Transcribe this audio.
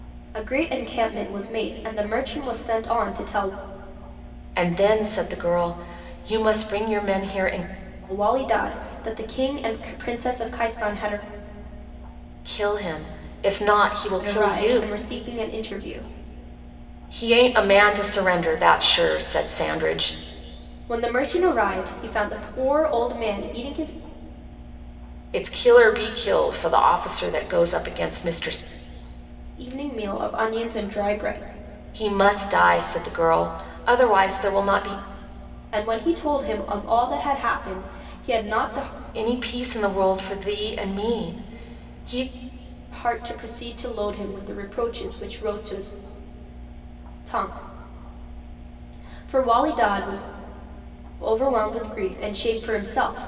A great encampment was made, and the merchant was sent on to tell. And then said the girl, "You must bring your men here and..." Wali Dad, that the king and princess of Khaistan had kill him. If not, he will kill you. And were seeking an interview. He ain't a man to surrender, that's sure, said Sandridge. When the merchant arrived, he found the poor old man eating his... It's kill or be killed for the officer that goes up against Mr. evening meal of onions and dry bread. He must die, said the girl, otherwise there will not be... And when he told him of all that had happened, he had not any peace in the world for thee and me. He had heart to proceed to load him with the reproaches which rose to his tongue. For Wali Dad was overwhelmed with grief and shame for himself,